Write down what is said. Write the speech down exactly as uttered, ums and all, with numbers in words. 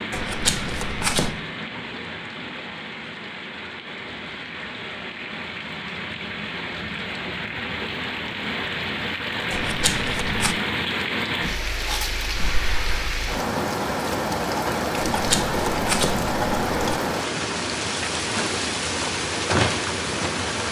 (no speech)